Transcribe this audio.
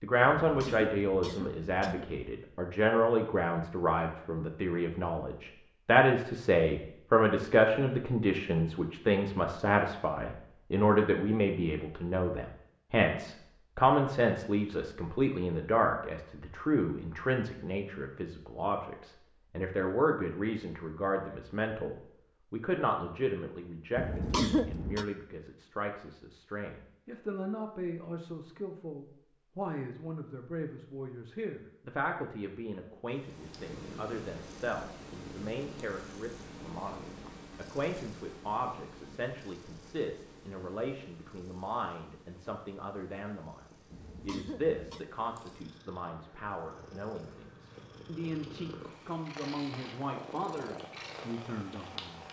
The grounds on which idealism is advocated are generally grounds derived from the theory of knowledge, that is to say, from a discussion of the conditions which things must satisfy in order that we may be able to know them. Hence, common sense leaves us completely in the dark as to the true intrinsic nature of physical objects, and if there were good reason to regard them as mental, we could not legitimately reject this opinion merely because it strikes us as strange. If the Lenape are so skillful, why is one of their bravest warriors here? The faculty of being acquainted with things other than itself is the main characteristic of the monist. Acquaintance with objects essentially consists in a relation between the mind and something other than the mind. It is this that constitutes the mind's power of knowing things. The Indian chief comes among his white fathers, returned Duncan.